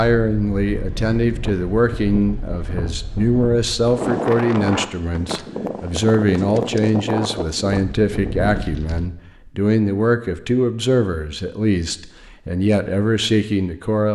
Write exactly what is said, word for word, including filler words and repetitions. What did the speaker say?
Inspiringly attentive to the working of his numerous self-recording instruments, observing all changes with scientific acumen, doing the work of two observers at least, and yet ever seeking to correlate